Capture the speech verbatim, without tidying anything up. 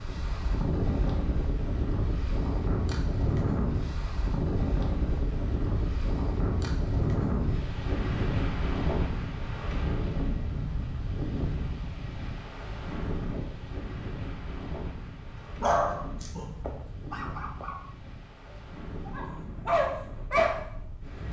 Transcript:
(no speech)